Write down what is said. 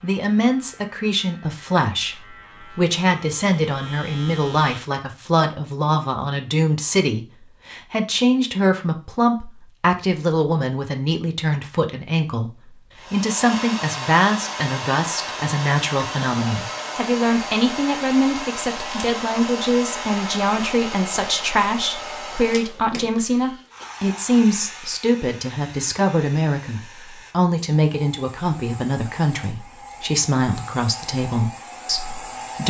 The immense accretion of flesh, which had descended on her in middle life like a flood of lava on a doomed city, had changed her from a plump, active little woman with a neatly turned foot and ankle into something as vast and august as a natural phenomenon. Have you learned anything at Redmond except dead languages and geometry and such trash? Queried Aunt Jamesina. It seems stupid to have discovered America, only to make it into a copy of another country. She smiled across the table.